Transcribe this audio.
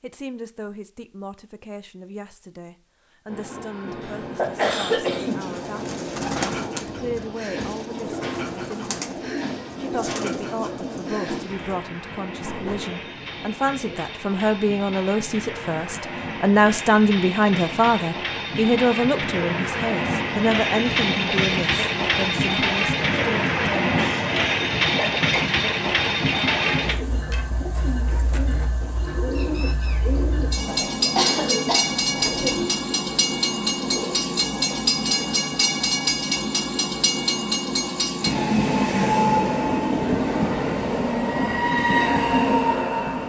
It seemed as though his deep mortification of yesterday, and the stunned, purposeless course of the hours afterwards, had cleared away all the listlessness within him. He thought it would be awkward for both to be brought into conscious collision, and fancied that from her being on a low seat at first, and now standing behind her father, he had overlooked her in his haste, for never anything can be amiss than simpleness of statement in love.